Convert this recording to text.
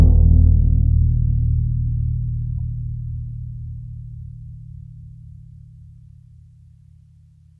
(no speech)